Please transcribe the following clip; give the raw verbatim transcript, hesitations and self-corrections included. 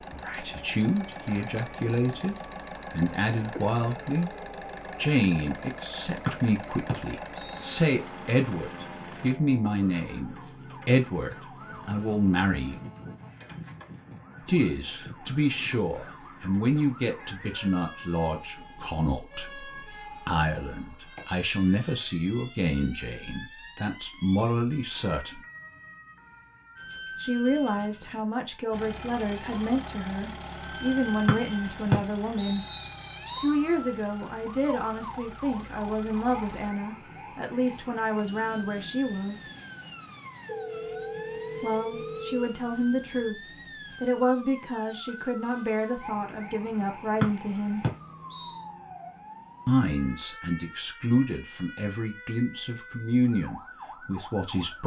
"Gratitude!" he ejaculated, and added wildly, "Jane, accept me quickly. Say, Edward, give me my name. Edward, I will marry you." "'Tis, to be sure, and when you get to Bitternut Lodge, Connaught, Ireland, I shall never see you again, Jane. That's morally certain." She realized how much Gilbert's letters had meant to her, even when written to another woman. Two years ago I did honestly think I was in love with Anna, at least when I was round where she was. Well, she would tell him the truth, that it was because she could not bear the thought of giving up writing to him. Minds and excluded from every glimpse of communion with what is